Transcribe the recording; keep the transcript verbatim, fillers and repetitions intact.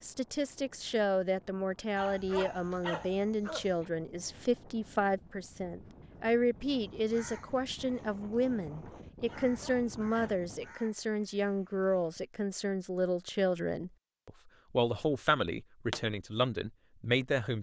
Statistics show that the mortality among abandoned children is fifty-five percent. I repeat, it is a question of women. It concerns mothers, it concerns young girls, it concerns little children. While the whole family, returning to London, made their home